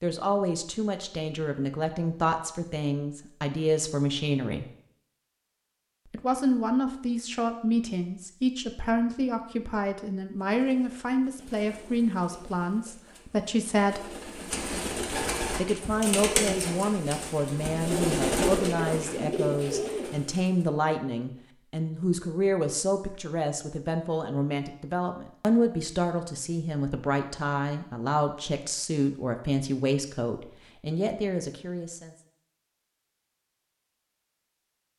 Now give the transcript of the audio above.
There's always too much danger of neglecting thoughts for things, ideas for machinery. It was in one of these short meetings, each apparently occupied in admiring a fine display of greenhouse plants, that she said, they could find no place warm enough for a man who had organized the echoes and tamed the lightning, and whose career was so picturesque with eventful and romantic development. One would be startled to see him with a bright tie, a loud checked suit, or a fancy waistcoat, and yet there is a curious sense